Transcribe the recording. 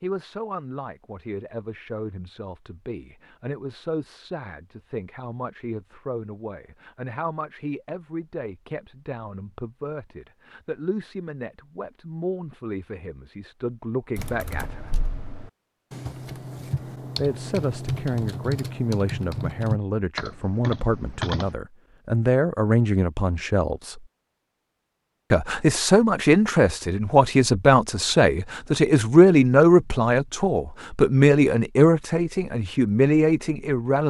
He was so unlike what he had ever shown himself to be, and it was so sad to think how much he had thrown away, and how much he every day kept down and perverted, that Lucy Manette wept mournfully for him as he stood looking back at her. They had set us to carrying a great accumulation of Maharan literature from one apartment to another, and there arranging it upon shelves. Is so much interested in what he is about to say that it is really no reply at all, but merely an irritating and humiliating irrelevance.